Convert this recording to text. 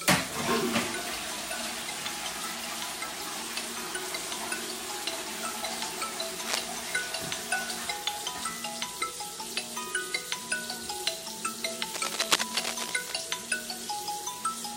(no speech)